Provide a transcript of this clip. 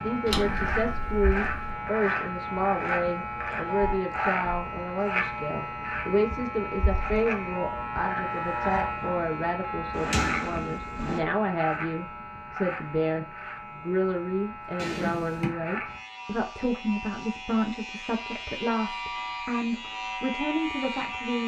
These were successfully first in the smart way and worthy of trial on a larger scale. The weight system is a favorable object of attack for radical social reformers. Now I have you, said the bear, grillery and growlery right. We got talking about this branch of the subject at last, and returning to the fact of the